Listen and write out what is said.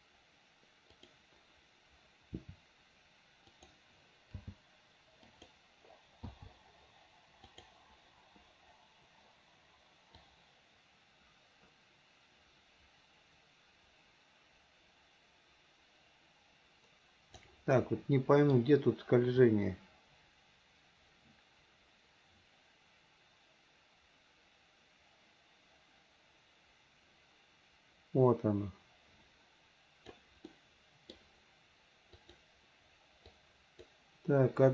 Так, вот не пойму, где тут скольжение. Вот оно. Так,